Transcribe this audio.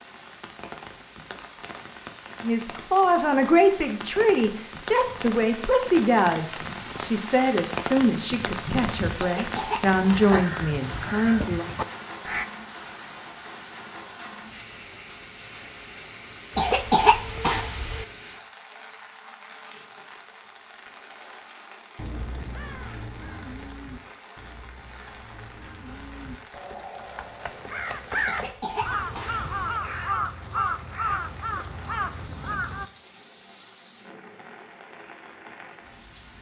"His claw's on a great big tree, just the way Pussy does," she said as soon as she could catch her breath. Tom joins me in kind laugh.